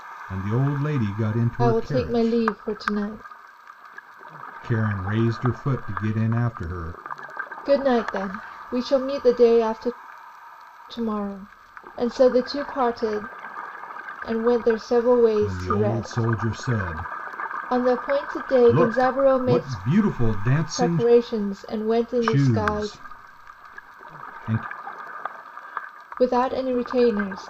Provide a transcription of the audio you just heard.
and the old lady got into her carriage. I will take my leave for tonight. Karen raised her foot to get in after her. Good night, then. We shall meet the day after tomorrow. And so the two parted and went their several ways to rest. The old soldier said, on the appointed day, Genzaburô made beautiful dancing preparations and went in disguise, without any retainers,